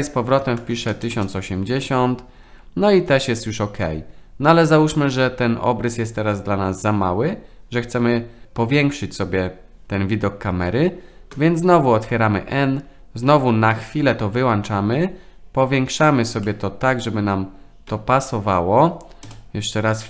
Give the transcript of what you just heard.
Z powrotem wpiszę 1080. No i też jest już OK. No ale załóżmy, że ten obrys jest teraz dla nas za mały, że chcemy powiększyć sobie ten widok kamery, więc znowu otwieramy N, znowu na chwilę to wyłączamy, powiększamy sobie to tak, żeby nam to pasowało. Jeszcze raz